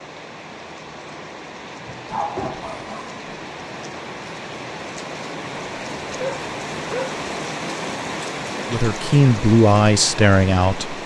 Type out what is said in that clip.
With her keen blue eyes staring out,